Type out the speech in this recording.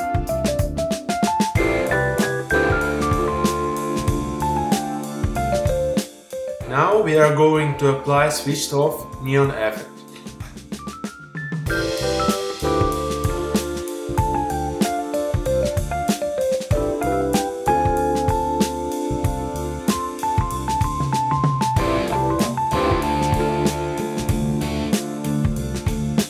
Now we are going to apply switched off neon effect.